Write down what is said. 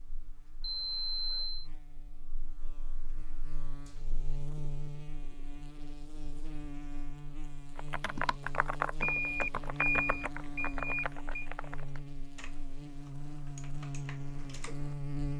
(no speech)